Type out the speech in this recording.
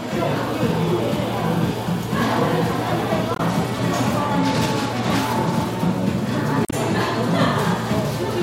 (no speech)